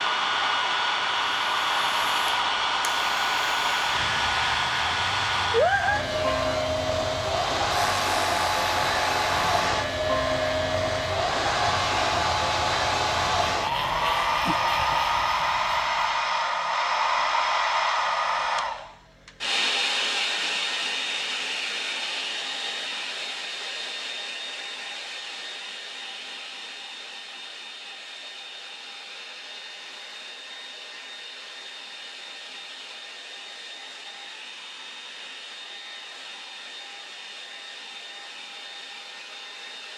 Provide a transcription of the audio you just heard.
(no speech)